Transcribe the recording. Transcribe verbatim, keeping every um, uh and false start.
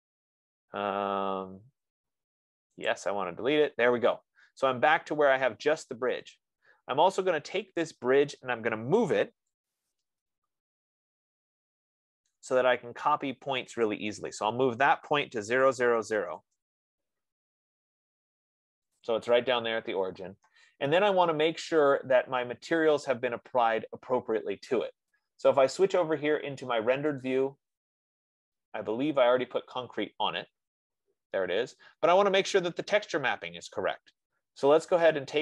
Um, yes, I want to delete it. There we go. So I'm back to where I have just the bridge. I'm also going to take this bridge and I'm going to move it so that I can copy points really easily. So I'll move that point to zero, zero, zero. So it's right down there at the origin. And then I want to make sure that my materials have been applied appropriately to it. So if I switch over here into my rendered view, I believe I already put concrete on it. There it is. But I want to make sure that the texture mapping is correct. So let's go ahead and take